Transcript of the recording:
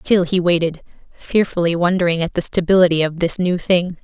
till he waited, fearfully wondering at the stability of this new thing.